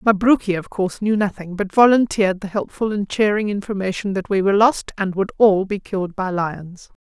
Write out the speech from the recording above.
Mabruki, of course, knew nothing, but volunteered the helpful and cheering information that we were lost and would all be killed by lions.